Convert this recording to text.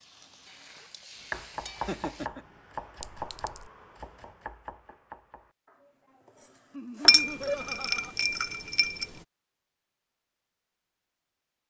(no speech)